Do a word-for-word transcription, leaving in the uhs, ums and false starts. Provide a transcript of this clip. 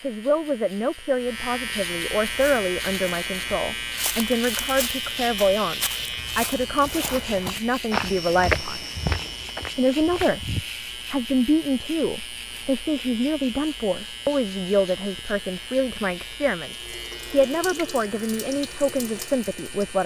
His will was at no period positively or thoroughly under my control, and in regard to clairvoyance, I could accomplish with him nothing to be relied upon. And there's another. Has been beaten too. They say he's nearly done for. Always yielded his person freely to my experiments. He had never before given me any tokens of sympathy with what